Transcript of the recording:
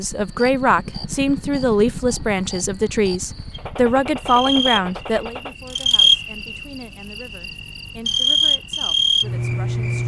of gray rock seen through the leafless branches of the trees, the rugged falling ground that lay before the house and between it and the river itself with its rushing stream.